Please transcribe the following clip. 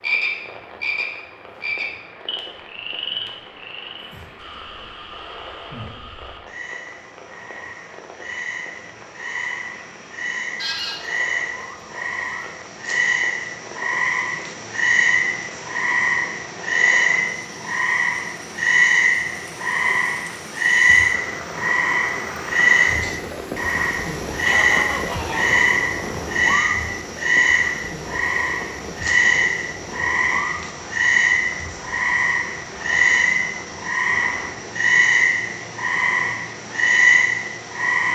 (no speech)